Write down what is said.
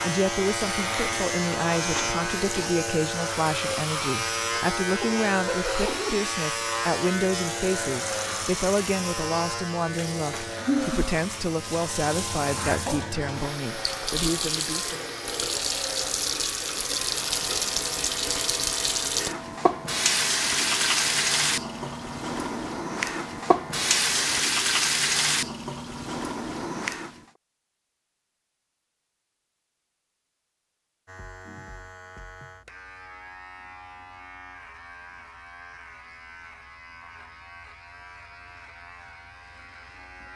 and yet there was something fitful in the eyes which contradicted the occasional flash of energy. After looking round with quick fierceness at windows and faces, they fell again with a lost and wandering look. He pretends to look well satisfied, that deep Tiramboni, but he is a Medusa.